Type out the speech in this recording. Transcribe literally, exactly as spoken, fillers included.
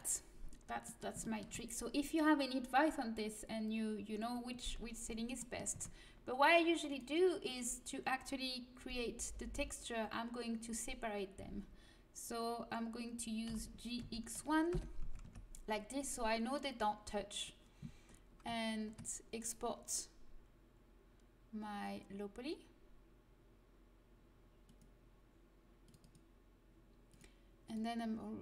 That's that's my trick. So if you have any advice on this and you you know which which setting is best, but what I usually do is to actually create the texture, I'm going to separate them. So I'm going to use G X one like this, so I know they don't touch, and export my low poly. And then I'm